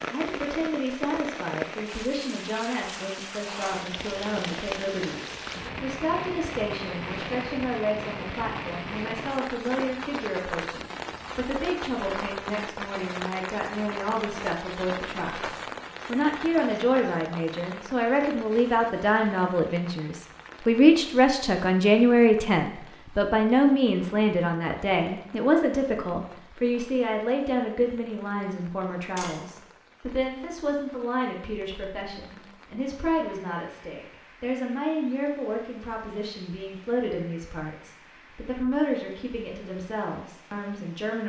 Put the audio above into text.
I have to pretend to be satisfied, for the position of John S. wasn't such often to allow him to take liberties. We stopped at a station and were stretching our legs on the platform when I saw a familiar figure approaching. But the big trouble came the next morning when I had got nearly all the stuff aboard the trucks. We're not here on a joyride, Major, so I reckon we'll leave out the dime novel adventures. We reached Rustchuk on January 10th, but by no means landed on that day. It wasn't difficult, for you see I had laid down a good many lines in former travels. But then this wasn't the line of Peter's profession, and his pride was not at stake. There's a mighty miracle working proposition being floated in these parts, but the promoters are keeping it to themselves. Arms and German